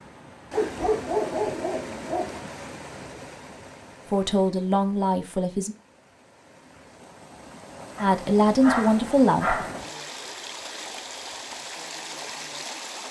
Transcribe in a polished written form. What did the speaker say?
foretold a long life full of his. Had Aladdin's wonderful lamp